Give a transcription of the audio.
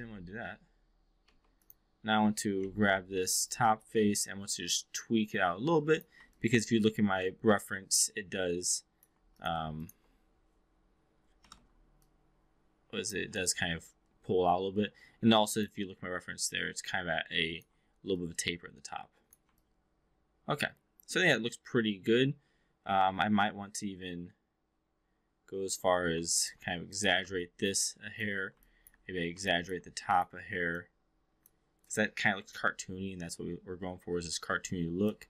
didn't want to do that. Now I want to grab this top face and I want to just tweak it out a little bit, because if you look at my reference, it does it does kind of pull out a little bit. And also if you look at my reference there, it's kind of at a little bit of a taper at the top. Okay, so I think that looks pretty good. I might want to even go as far as kind of exaggerate this a hair. Maybe I exaggerate the top a hair, because that kind of looks cartoony, and that's what we're going for, is this cartoony look.